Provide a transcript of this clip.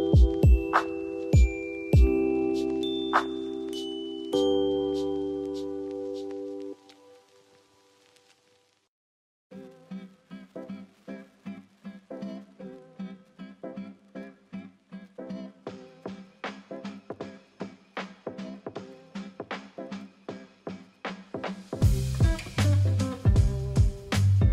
(no speech)